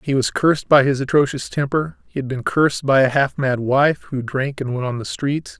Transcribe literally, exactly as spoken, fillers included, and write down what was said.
He was cursed by his atrocious temper. He had been cursed by a half-mad wife who drank and went on the streets.